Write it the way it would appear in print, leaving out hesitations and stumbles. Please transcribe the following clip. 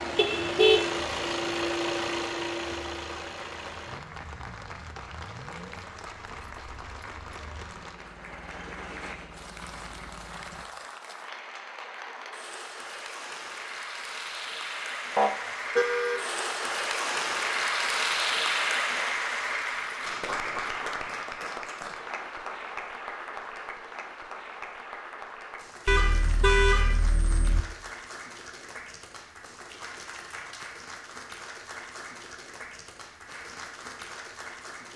(no speech)